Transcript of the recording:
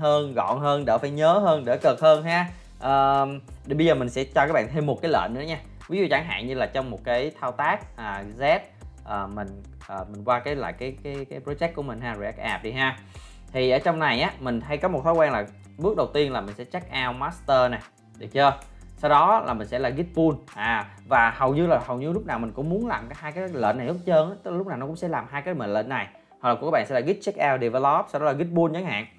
hơn, gọn hơn, đỡ phải nhớ hơn, đỡ cực hơn ha. Bây giờ mình sẽ cho các bạn thêm một cái lệnh nữa nha. Ví dụ chẳng hạn như là trong một cái thao tác Z, mình qua cái project của mình ha, React App đi ha. Thì ở trong này á, mình hay có một thói quen là bước đầu tiên là mình sẽ check out master nè, được chưa? Sau đó là mình sẽ là git pull, và hầu như lúc nào mình cũng muốn làm hai cái lệnh này hết trơn á, tức là lúc nào nó cũng sẽ làm hai cái mệnh lệnh này. Hoặc là của các bạn sẽ là git check out develop, sau đó là git pull chẳng hạn.